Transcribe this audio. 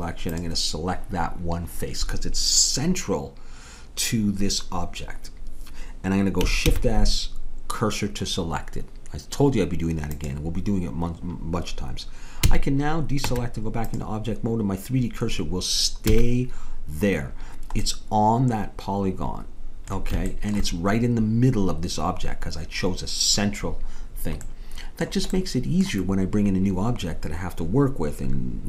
selection. I'm going to select that one face because it's central to this object. And I'm going to go Shift-S, cursor to selected. I told you I'd be doing that again. We'll be doing it a bunch of times. I can now deselect and go back into object mode, and my 3D cursor will stay there. It's on that polygon, okay? And it's right in the middle of this object because I chose a central thing. That just makes it easier when I bring in a new object that I have to work with and